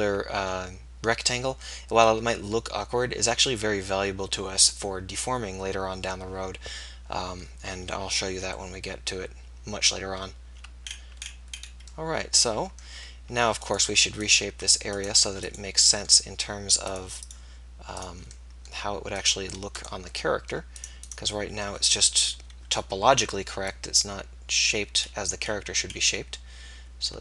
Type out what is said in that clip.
rectangle, while it might look awkward, is actually very valuable to us for deforming later on down the road, and I'll show you that when we get to it much later on. Alright, so now of course we should reshape this area so that it makes sense in terms of how it would actually look on the character, because right now it's just topologically correct, it's not shaped as the character should be shaped.